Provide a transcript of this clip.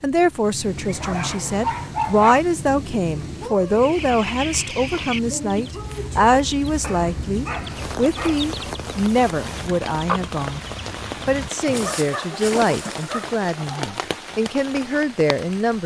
And therefore, Sir Tristram, she said, ride as thou came, for though thou hadst overcome this knight, as ye was likely, with thee never would I have gone. But it sings there to delight and to gladden him, and can be heard there in numbers